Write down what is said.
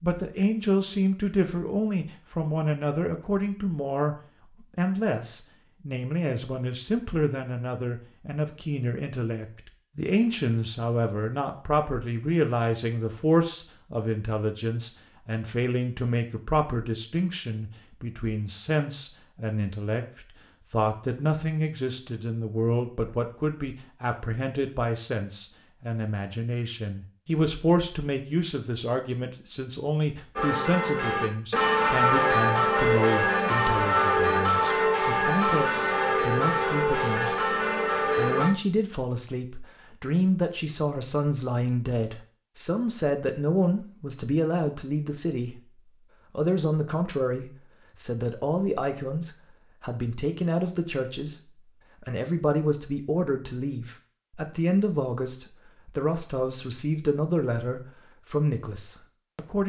But the angels seem to differ only from one another according to more and less, namely, as one is simpler than another and of keener intellect. The ancients, however, not properly realizing the force of intelligence, and failing to make a proper distinction between sense and intellect, thought that nothing existed in the world but what could be apprehended by sense and imagination. He was forced to make use of this argument, since only through sensible things can we come to know intelligible ones. The Countess did not sleep at night, and when she did fall asleep, dreamed that she saw her sons lying dead. Some said that no one was to be allowed to leave the city. Others, on the contrary, said that all the icons had been taken out of the churches, and everybody was to be ordered to leave. At the end of August, the Rostovs received another letter from Nicholas. According